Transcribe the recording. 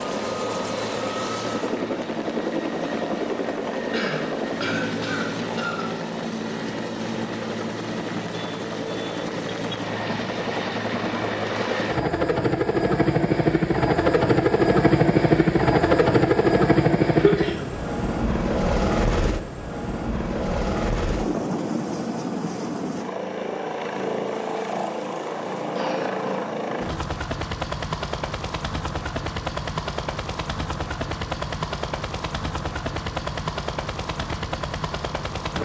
(no speech)